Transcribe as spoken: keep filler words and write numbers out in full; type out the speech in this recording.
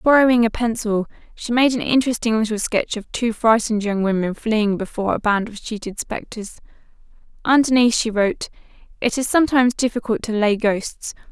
Borrowing a pencil, she made an interesting little sketch of two frightened young women fleeing before a band of sheeted spectres. Underneath she wrote, "It is sometimes difficult to lay ghosts,